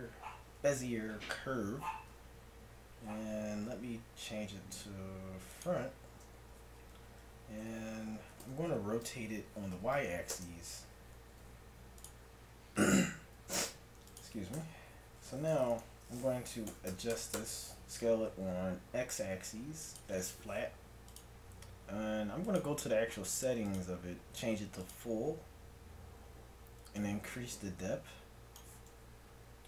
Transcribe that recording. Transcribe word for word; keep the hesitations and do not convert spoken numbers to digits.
Bezier curve. And let me change it to front. And I'm going to rotate it on the y-axis. Excuse me. So now I'm going to adjust this, scale it on x-axis as flat. And I'm going to go to the actual settings of it, change it to full, and increase the depth.